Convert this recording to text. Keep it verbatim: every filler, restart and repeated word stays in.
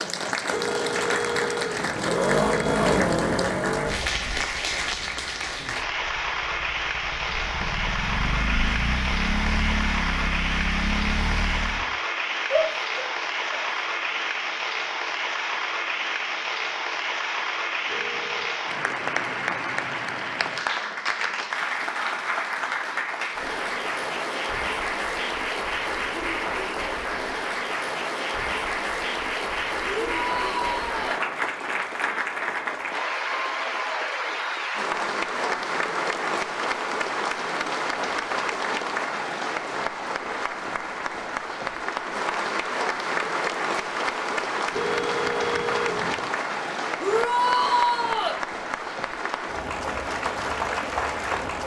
(no speech)